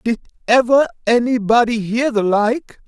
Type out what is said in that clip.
Did ever anybody hear the like?